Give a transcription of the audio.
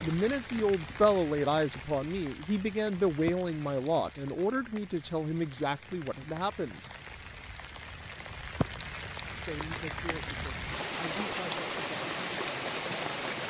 The minute the old fellow laid eyes upon me, he began bewailing my lot and ordered me to tell him exactly what had happened.